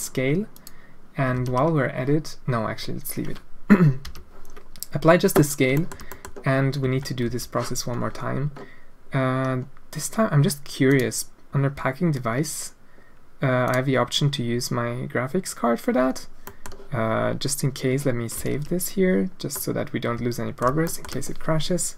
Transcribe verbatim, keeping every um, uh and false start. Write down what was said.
scale. And while we're at it, no, actually, let's leave it. Apply just the scale, and we need to do this process one more time. Uh, this time, I'm just curious. Under packing device, uh, I have the option to use my graphics card for that. Uh, just in case, let me save this here, just so that we don't lose any progress in case it crashes.